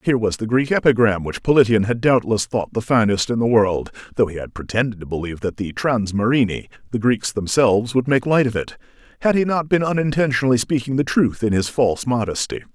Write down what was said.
Here was the Greek epigram, which Politian had doubtless thought the finest in the world, though he had pretended to believe that the transmarini, the Greeks themselves, would make light of it, had he not been unintentionally speaking the truth in his false modesty.